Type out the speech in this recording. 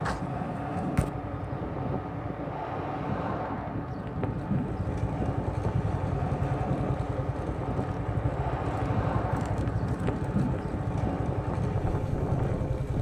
(no speech)